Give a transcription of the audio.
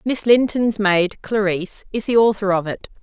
Miss Linton's maid, Clarice, is the author of it.